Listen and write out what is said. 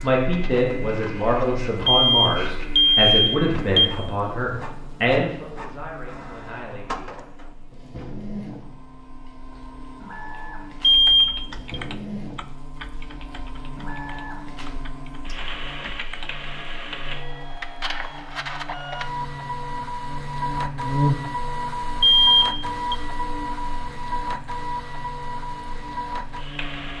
My feet then was as marvelous upon Mars as it would have been upon Earth, and desiring to annihilate